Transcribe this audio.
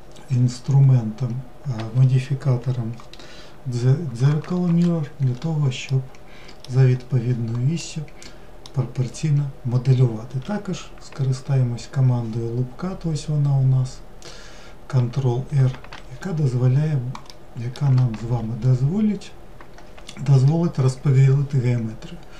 інструментом, модифікатором дзеркало Mirror для того, щоб за відповідною віссю пропорційно моделювати. Також скористаємось командою Loopcut, ось вона у нас, Ctrl-R, яка нам з вами дозволить розподілити геометрію.